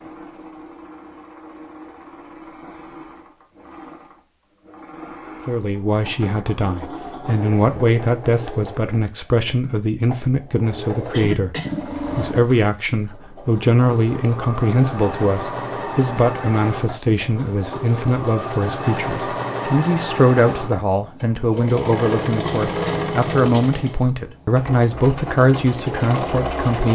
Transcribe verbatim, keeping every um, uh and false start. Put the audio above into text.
Clearly why she had to die, and in what way that death was but an expression of the infinite goodness of the Creator, whose every action, though generally incomprehensible to us, is but a manifestation of his infinite love for his creatures. Kennedy strode out to the hall, then to a window overlooking the court. After a moment he pointed. I recognized both the cars used to transport the company